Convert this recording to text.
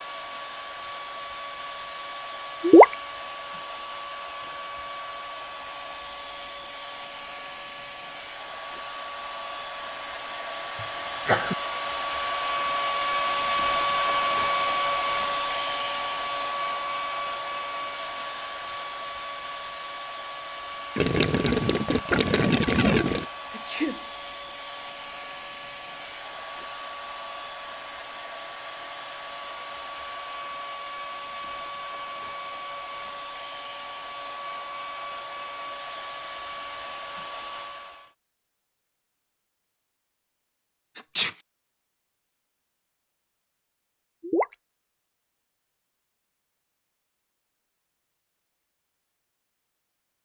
Achoo.